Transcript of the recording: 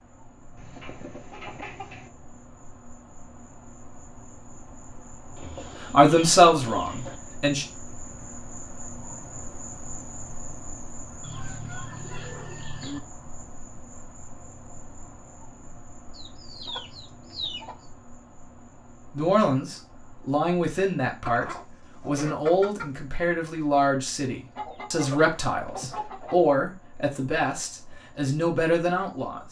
are themselves wrong. And New Orleans, lying within that part, was an old and comparatively large city, as reptiles, or, at the best, as no better than outlaws.